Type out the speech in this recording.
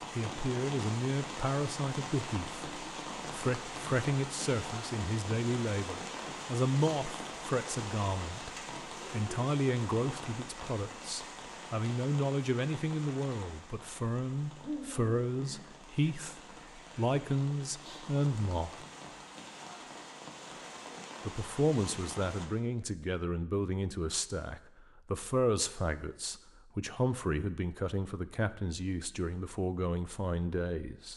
He appeared as a mere parasite of the heath, fretting its surface in his daily labour, as a moth frets a garment, entirely engrossed with its products, having no knowledge of anything in the world but fern, furze, heath, lichens, and moss. The performance was that of bringing together and building into a stack the furze faggots which Humphrey had been cutting for the captain's use during the foregoing fine days.